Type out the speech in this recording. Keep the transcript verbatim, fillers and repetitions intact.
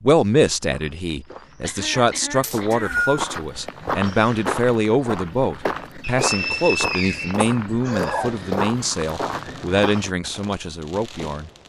"Well missed," added he, as the shot struck the water close to us and bounded fairly over the boat, passing close beneath the main boom and the foot of the mainsail without injuring so much as a rope yarn.